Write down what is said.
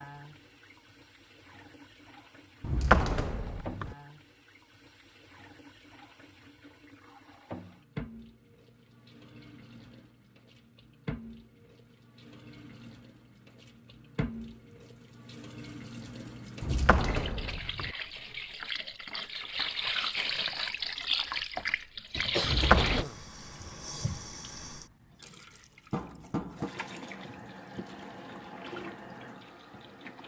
(no speech)